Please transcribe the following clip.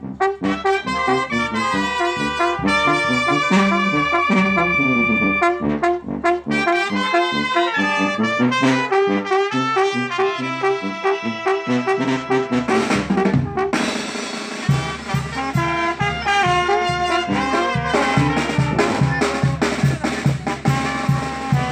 (no speech)